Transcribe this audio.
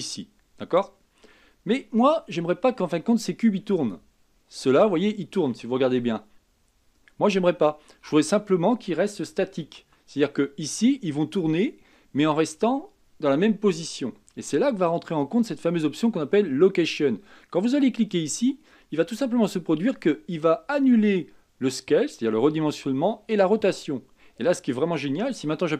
ici. D'accord? Mais moi, j'aimerais pas qu'en fin de compte, ces cubes, ils tournent. Ceux-là, vous voyez, ils tournent, si vous regardez bien. Moi, j'aimerais pas. Je voudrais simplement qu'ils restent statiques. C'est-à-dire que ici, ils vont tourner, mais en restant dans la même position. Et c'est là que va rentrer en compte cette fameuse option qu'on appelle Location. Quand vous allez cliquer ici, il va tout simplement se produire qu'il va annuler le scale, c'est-à-dire le redimensionnement, et la rotation. Et là, ce qui est vraiment génial, si maintenant j'appuie